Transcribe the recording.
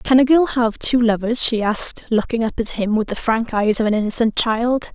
"Can a girl have two lovers?" she asked, looking up at him with the frank eyes of an innocent child.